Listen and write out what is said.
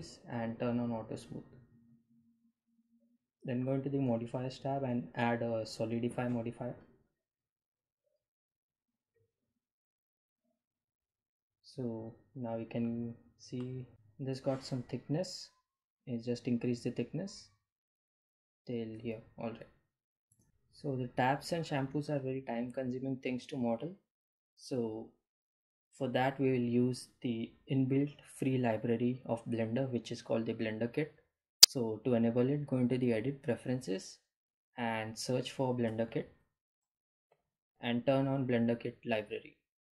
and turn on auto smooth. Then go into the modifiers tab and add a solidify modifier. So now you can see this got some thickness. It just increase the thickness till here. Alright. So the tabs and shampoos are very time consuming things to model. So for that we will use the inbuilt free library of Blender, which is called the Blender Kit. So to enable it, go into the edit preferences and search for Blender Kit and turn on Blender Kit library.